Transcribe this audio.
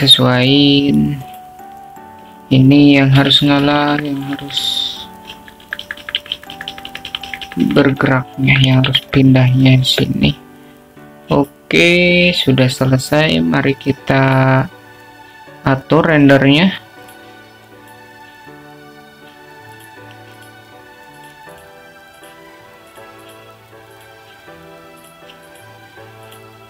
sesuaiin ini yang harus ngalah, yang harus bergeraknya, yang harus pindahnya di sini. Oke, sudah selesai. Mari kita atur rendernya.